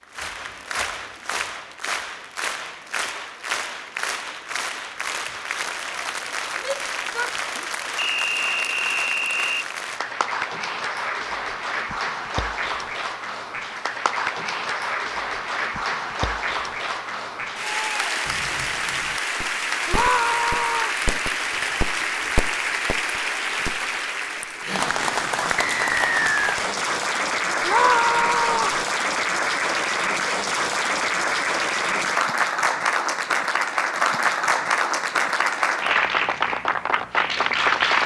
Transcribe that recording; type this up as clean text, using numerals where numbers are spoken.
(no speech)